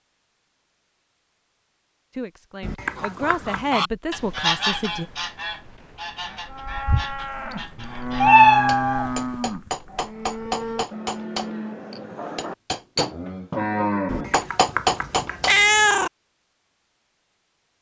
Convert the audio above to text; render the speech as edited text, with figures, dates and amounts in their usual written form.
Two exclaimed, "A grouse ahead, but this will cost us a deal."